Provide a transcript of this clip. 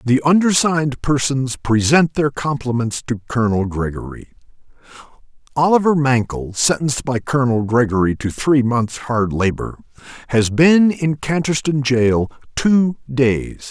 The undersigned persons present their compliments to Colonel Gregory. Oliver Mankell, sentenced by Colonel Gregory to 3 months' hard labor, has been in Canterstone Jail 2 days.